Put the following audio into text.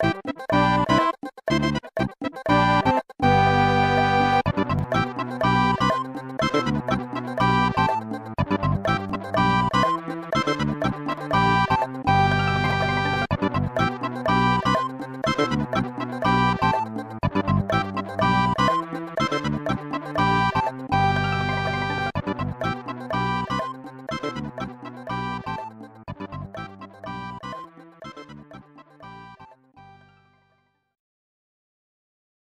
(no speech)